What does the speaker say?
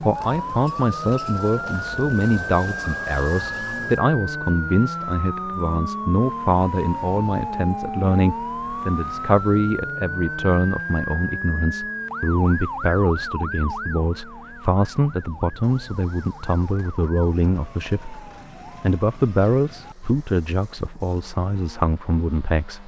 For I found myself involved in so many doubts and errors that I was convinced I had advanced no farther in all my attempts at learning than the discovery at every turn of my own ignorance. In the room big barrels stood against the walls, fastened at the bottom so they wouldn't tumble with the rolling of the ship, and above the barrels pewter jugs of all sizes hung from wooden pegs.